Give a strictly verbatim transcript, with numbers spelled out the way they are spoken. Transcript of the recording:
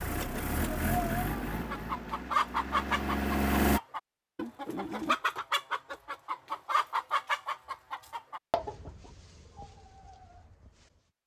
(no speech)